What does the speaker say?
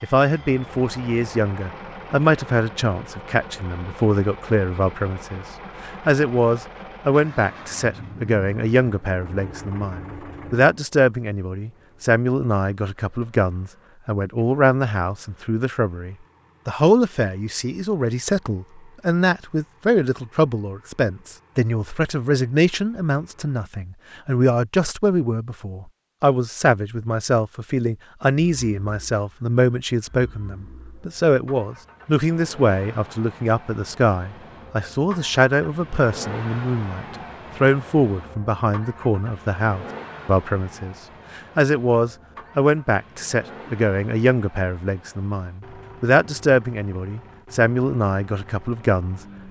If I had been 40 years younger, I might have had a chance of catching them before they got clear of our premises. As it was, I went back to set a-going a younger pair of legs than mine. Without disturbing anybody, Samuel and I got a couple of guns and went all round the house and through the shrubbery. The whole affair, you see, is already settled, and that with very little trouble or expense. Then your threat of resignation amounts to nothing, and we are just where we were before. I was savage with myself for feeling uneasy in myself the moment she had spoken them, but so it was. Looking this way, after looking up at the sky, I saw the shadow of a person in the moonlight, thrown forward from behind the corner of the house of our premises. As it was, I went back to set a-going a younger pair of legs than mine. Without disturbing anybody, Samuel and I got a couple of guns